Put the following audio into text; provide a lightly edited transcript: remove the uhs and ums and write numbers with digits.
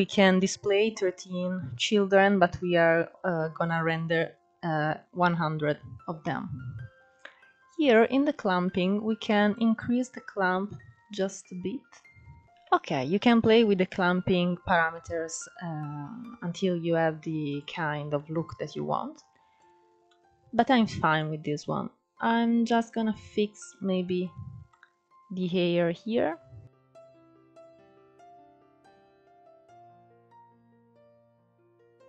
we can display 13 children, but we are gonna render 100 of them. Here in the clamping we can increase the clamp just a bit. Okay, you can play with the clamping parameters until you have the kind of look that you want. But I'm fine with this one. I'm just gonna fix maybe the hair here.